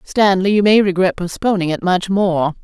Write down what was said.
Stanley, you may regret postponing it much more.